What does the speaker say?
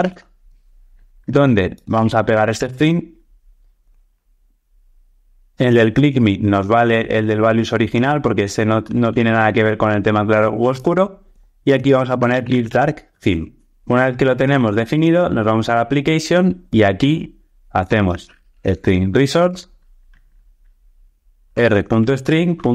donde vamos a pegar este string. El del clickme nos vale el del values original porque ese no tiene nada que ver con el tema claro u oscuro. Y aquí vamos a poner isDarkTheme. Una vez que lo tenemos definido, nos vamos a la application y aquí hacemos string resource r.string.